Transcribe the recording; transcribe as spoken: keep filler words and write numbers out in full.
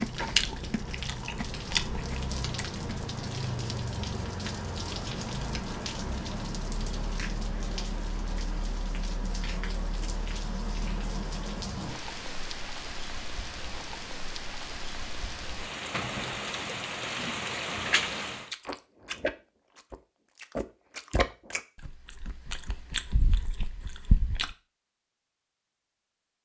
(no speech)